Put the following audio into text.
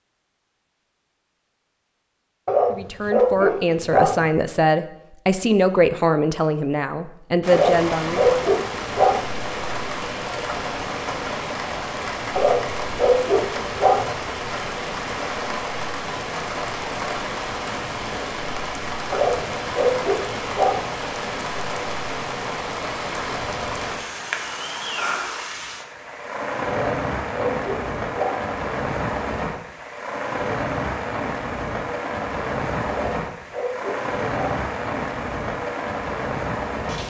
He returned for answer a sign that said, "I see no great harm in telling him now," and the gendarme